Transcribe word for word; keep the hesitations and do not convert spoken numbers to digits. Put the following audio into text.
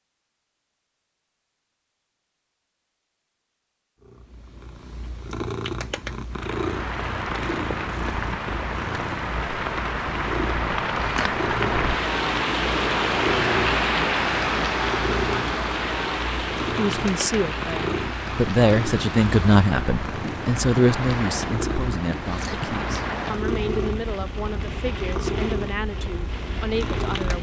Who's concealed there? But there, such a thing could not happen, and so there is no use in supposing it possible keys. Tom remained in the middle of one of the figures and of an attitude, unable to utter a